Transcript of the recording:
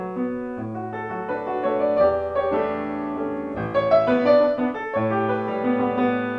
(no speech)